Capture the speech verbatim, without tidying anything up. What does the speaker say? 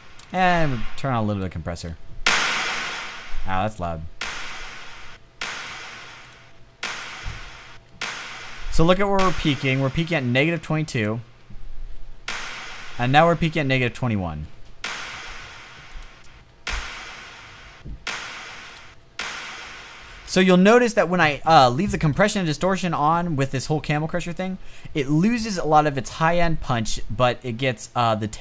And turn on a little bit of compressor. Ah, that's loud. So look at where we're peaking. We're peaking at negative twenty-two. And now we're peaking at negative twenty-one. So you'll notice that when I uh, leave the compression and distortion on with this whole Camel Crusher thing, it loses a lot of its high-end punch, but it gets uh, the